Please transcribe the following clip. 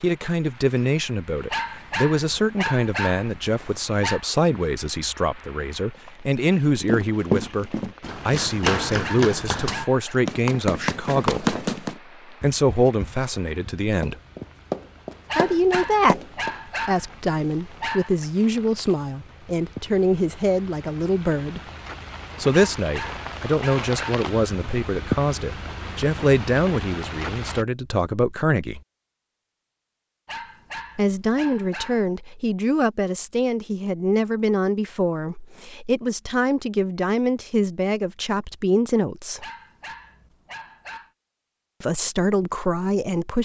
He had a kind of divination about it. There was a certain kind of man that Jeff would size up sideways as he stropped the razor, and in whose ear he would whisper, "I see where St. Louis has took 4 straight games off Chicago," and so hold him fascinated to the end. "How do you know that?" asked Diamond, with his usual smile, and turning his head like a little bird. So this night, I don't know just what it was in the paper that caused it, Jeff laid down what he was reading and started to talk about Carnegie. As Diamond returned, he drew up at a stand he had never been on before. It was time to give Diamond his bag of chopped beans and oats. A startled cry and push